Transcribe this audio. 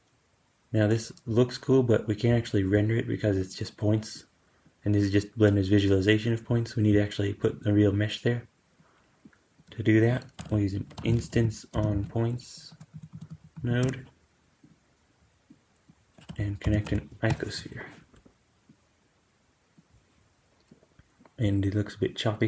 Now this looks cool, but we can't actually render it because it's just points. And this is just Blender's visualization of points. We need to actually put the real mesh there. To do that, we'll use an instance on points node and connect an icosphere. And it looks a bit choppy.